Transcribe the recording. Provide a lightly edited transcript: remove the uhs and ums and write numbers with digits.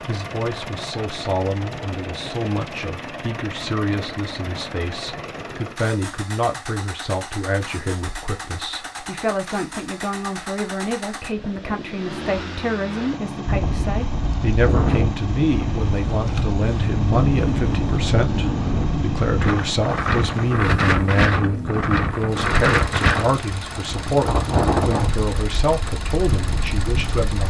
His voice was so solemn, and there was so much of eager seriousness in his face, that Fanny could not bring herself to answer him with quickness. You fellows don't think you're going on forever and ever, keeping the country in a state of terrorism, as the papers say? They never came to me when they wanted to lend him money at 50%, declared to herself, just meaning the man who would go to the girl's parents or guardians for support, when the girl herself had told him that she wished to have